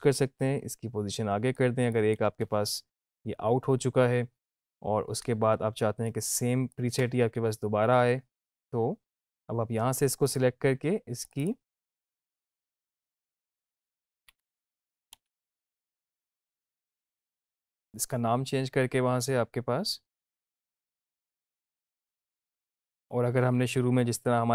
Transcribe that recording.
कर सकते हैं, इसकी पोजीशन आगे कर दें। अगर एक आपके पास ये आउट हो चुका है और उसके बाद आप चाहते हैं कि सेम प्रीसेट ही आपके पास दोबारा आए, तो अब आप यहाँ से इसको सिलेक्ट करके इसकी इसका नाम चेंज करके वहाँ से आपके पास, और अगर हमने शुरू में जिस तरह हमारे